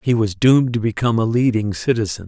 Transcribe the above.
he was doomed to become a leading citizen.